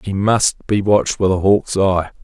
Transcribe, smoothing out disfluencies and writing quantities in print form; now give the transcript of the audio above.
He must be watched with a hawk's eye.